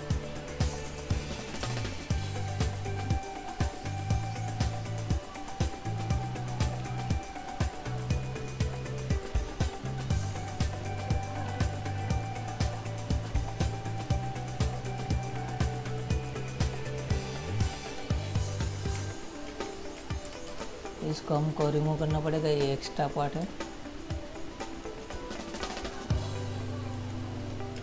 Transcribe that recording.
इसको हमको रिमूव करना पड़ेगा, ये एक्स्ट्रा पार्ट है।